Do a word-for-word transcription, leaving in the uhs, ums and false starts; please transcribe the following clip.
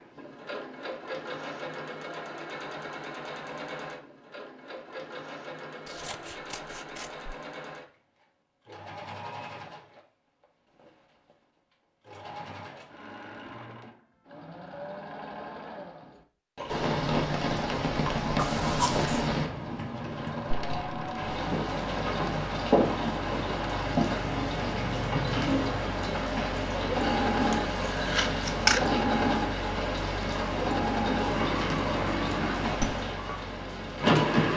(no speech)